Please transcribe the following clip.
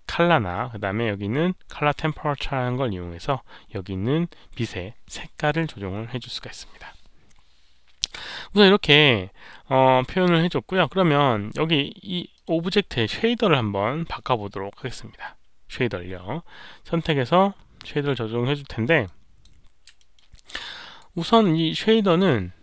칼라나 그 다음에 여기는 컬러 템퍼러처라는 걸 이용해서 여기 있는 빛의 색깔을 조정을 해줄 수가 있습니다. 우선 이렇게 표현을 해줬고요. 그러면 여기 이 오브젝트의 쉐이더를 한번 바꿔보도록 하겠습니다. 쉐이더를요. 선택해서 쉐이더를 조정해 줄 텐데, 우선 이 쉐이더는